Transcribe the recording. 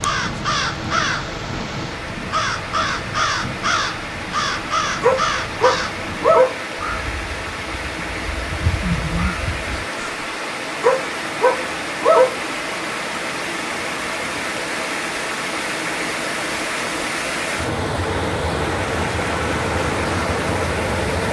(no speech)